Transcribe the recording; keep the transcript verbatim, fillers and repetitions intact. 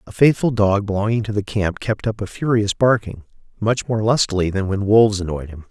A faithful dog belonging to the camp kept up a furious barking, much more lustily than when wolves annoyed him.